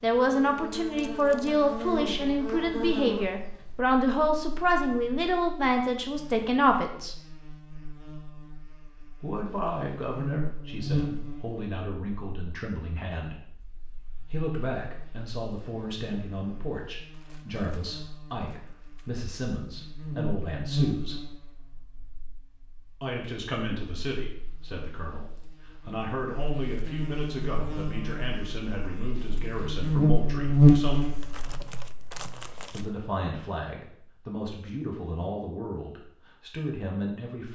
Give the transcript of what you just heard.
There was an opportunity for a deal of foolish and imprudent behaviour, but on the whole surprisingly little advantage was taken of it. "Good bye, Governor," she said, holding out a wrinkled and trembling hand. He looked back and saw the four standing on the porch: Jarvis, Ike, Mrs. Simmons, and old Aunt Suse. "I have just come into the city," said the Colonel, "and I heard only a few minutes ago that Major Anderson had removed his garrison from Moultrie. The defiant flag, the most beautiful in all the world, stirred him in every